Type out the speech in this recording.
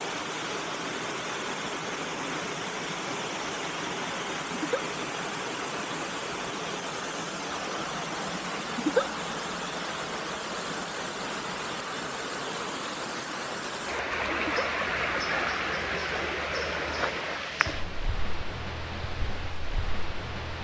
(no speech)